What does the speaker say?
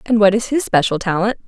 And what is his special talent?